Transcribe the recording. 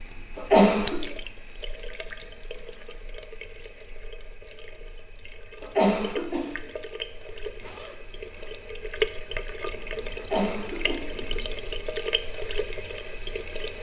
(no speech)